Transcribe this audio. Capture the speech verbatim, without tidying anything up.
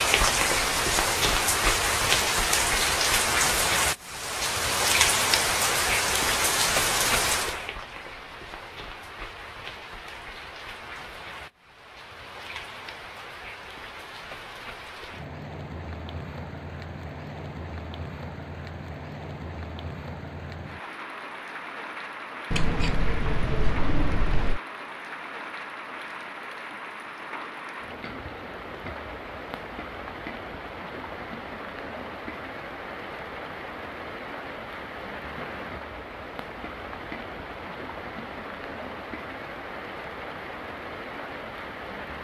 (no speech)